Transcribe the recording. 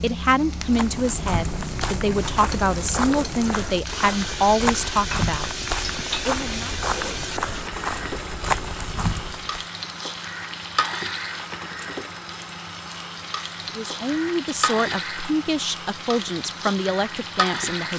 It hadn't come into his head that they would talk about a single thing that they hadn't always talked about. It had not. It was only the sort of pinkish effulgence from the electric lamps in the hotel.